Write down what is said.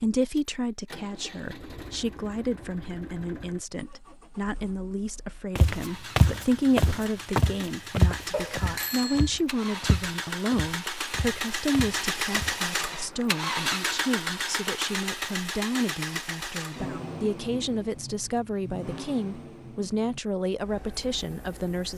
and if he tried to catch her, she glided from him in an instant, not in the least afraid of him, but thinking it part of the game not to be caught. Now when she wanted to run alone, her custom was to cast out a stone in each hand so that she might come down again after a bout. The occasion of its discovery by the king was naturally a repetition of the nurse's